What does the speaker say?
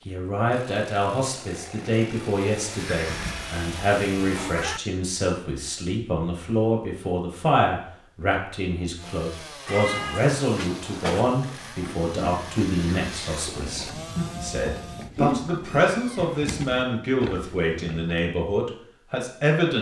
He arrived at our hospice the day before yesterday, and having refreshed himself with sleep on the floor before the fire, wrapped in his cloak, was resolute to go on before dark to the next hospice. He said, "But the presence of this man Gilverthwaite in the neighbourhood has evidently